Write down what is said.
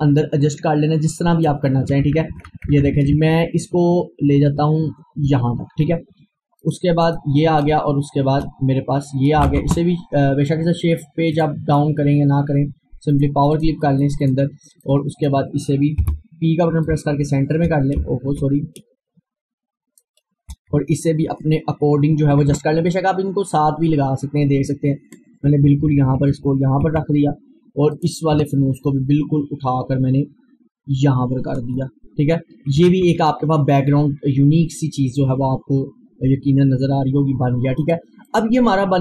अंदर एडजस्ट कर लेना जिस तरह भी आप करना चाहें, ठीक है। ये देखें जी, मैं इसको ले जाता हूँ यहाँ तक, ठीक है। उसके बाद ये आ गया और उसके बाद मेरे पास ये आ गया। इसे भी बेशक इसे शेप पेज आप डाउन करें या ना करें, सिंपली पावर क्लिक कर लें इसके अंदर और उसके बाद इसे भी पी का बटन प्रेस करके सेंटर में कर लें। ओहो सॉरी, और इसे भी अपने अकॉर्डिंग जो है वो एडजस्ट कर लें। बेशक आप इनको साथ भी लगा सकते हैं, देख सकते हैं मैंने बिल्कुल यहाँ पर इसको यहाँ पर रख दिया और इस वाले फनूस को भी बिल्कुल उठाकर मैंने यहाँ पर कर दिया, ठीक है। ये भी एक आपके पास बैकग्राउंड यूनिक सी चीज़ जो है वो आपको यकीनन नज़र आ रही होगी, बन गया, ठीक है। अब ये हमारा